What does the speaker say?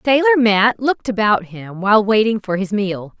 Tailor Matt looked about him while waiting for his meal.